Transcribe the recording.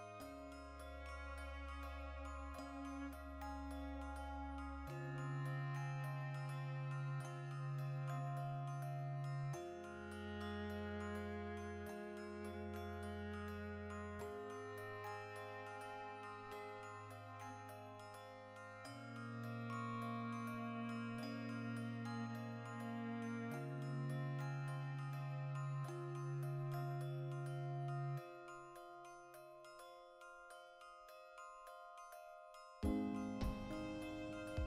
(no speech)